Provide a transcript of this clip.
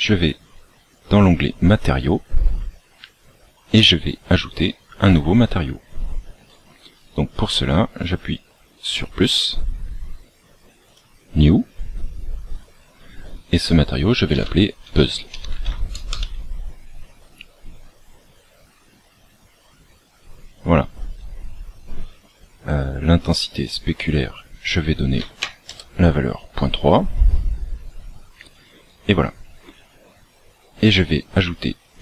je vais dans l'onglet matériaux et je vais ajouter un nouveau matériau. Donc pour cela, j'appuie sur plus, new, et ce matériau, je vais l'appeler puzzle. Voilà. L'intensité spéculaire, je vais donner la valeur 0.3. Et voilà. Et je vais ajouter